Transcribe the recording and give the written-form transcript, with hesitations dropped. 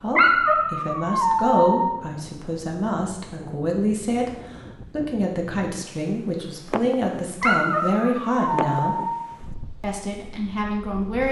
Oh, if I must go, I suppose I must, Uncle Wiggily said, looking at the kite string, which was pulling at the stump very hard now. And having grown weary